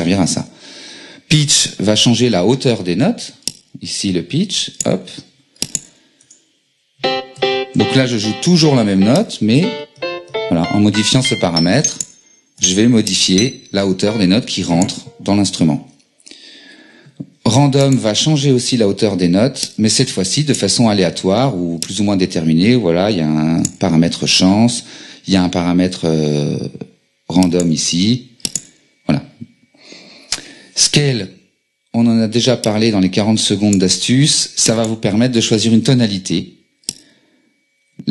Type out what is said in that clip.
servir à ça. Pitch va changer la hauteur des notes. Ici le pitch, hop. Donc là je joue toujours la même note, mais voilà, en modifiant ce paramètre, je vais modifier la hauteur des notes qui rentrent dans l'instrument. Random va changer aussi la hauteur des notes, mais cette fois-ci de façon aléatoire ou plus ou moins déterminée. Voilà, il y a un paramètre chance, il y a un paramètre random ici. Voilà. Scale, on en a déjà parlé dans les 40 secondes d'astuce. Ça va vous permettre de choisir une tonalité.